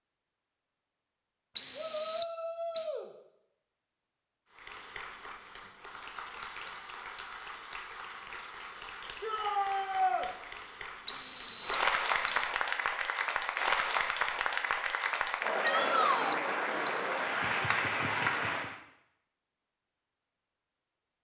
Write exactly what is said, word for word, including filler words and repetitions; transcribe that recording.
(no speech)